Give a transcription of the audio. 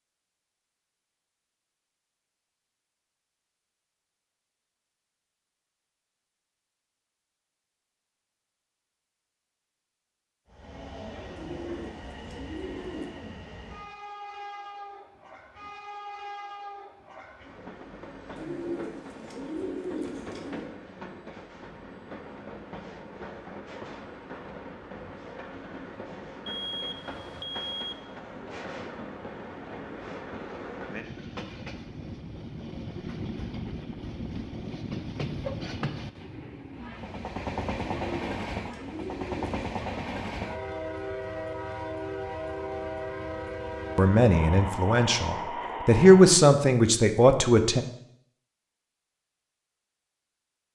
were many and influential, that here was something which they ought to attempt